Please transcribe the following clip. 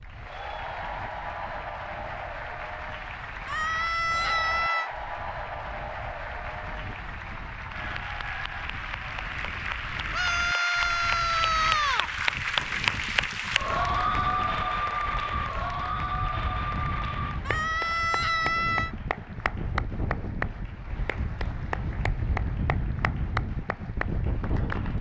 (no speech)